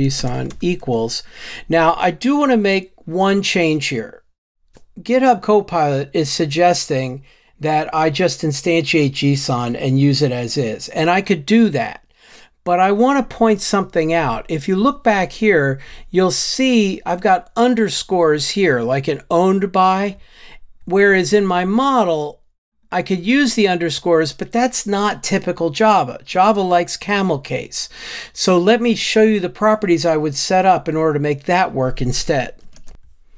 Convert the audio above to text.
JSON equals. Now, I do want to make one change here. GitHub Copilot is suggesting that I just instantiate JSON and use it as is. And I could do that. But I want to point something out. If you look back here, you'll see I've got underscores here, like an owned by. Whereas in my model, I could use the underscores, but that's not typical Java. Java likes camel case. So let me show you the properties I would set up in order to make that work instead.